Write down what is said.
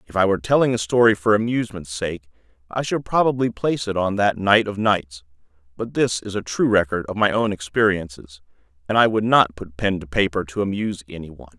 If I were telling a story for amusement's sake, I should probably place it on that night of nights. But this is a true record of my own experiences, and I would not put pen to paper to amuse anyone.